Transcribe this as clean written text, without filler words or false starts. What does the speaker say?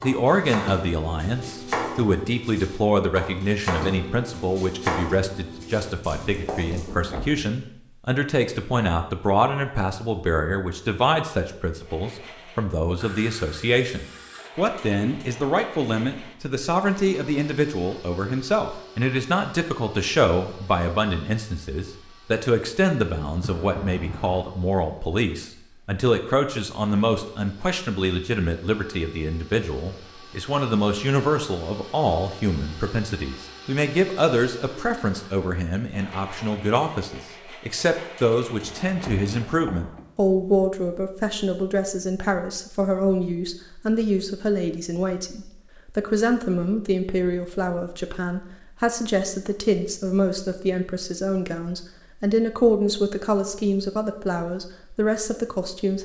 The organ of the Alliance, who would deeply deplore the recognition of any principle which could be wrested to justify bigotry and persecution, undertakes to point out the broad and impassable barrier which divides such principles from those of the association. What, then, is the rightful limit to the sovereignty of the individual over himself? And it is not difficult to show, by abundant instances, that to extend the bounds of what may be called moral police, until it encroaches on the most unquestionably legitimate liberty of the individual, is one of the most universal of all human propensities. We may give others a preference over him in optional good offices, except those which tend to his improvement. Whole wardrobe of fashionable dresses in Paris for her own use and the use of her ladies in waiting. The chrysanthemum, the imperial flower of Japan, has suggested the tints of most of the Empress's own gowns, and in accordance with the color schemes of other flowers, the rest of the costumes